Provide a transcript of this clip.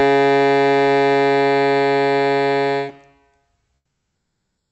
(no speech)